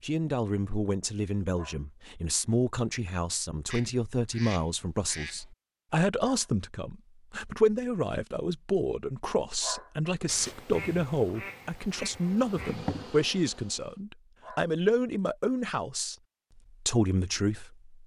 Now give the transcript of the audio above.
Jeanne Dalrymple went to live in Belgium, in a small country house some 20 or 30 miles from Brussels. I had asked them to come, but when they arrived I was bored and cross, and like a sick dog in a hole. I can trust none of them where she is concerned. I am alone in my own house. Told him the truth.